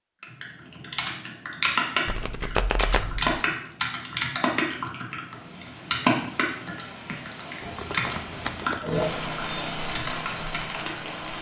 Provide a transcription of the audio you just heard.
(no speech)